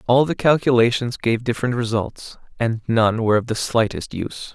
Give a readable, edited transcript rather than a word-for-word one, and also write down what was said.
All the calculations gave different results, and none were of the slightest use.